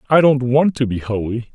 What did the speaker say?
I don't want to be holy.